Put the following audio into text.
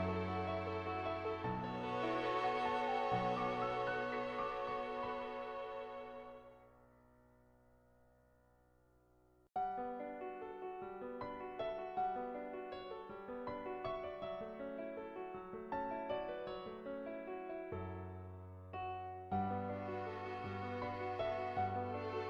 (no speech)